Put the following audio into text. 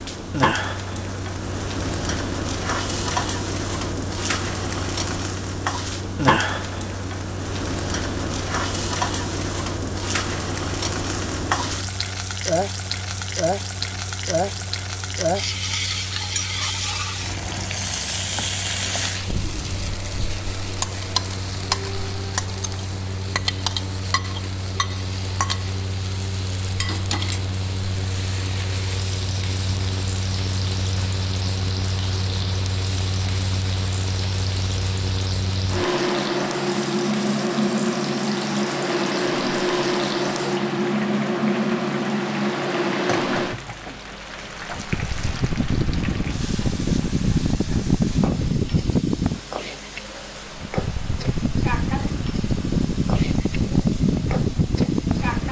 (no speech)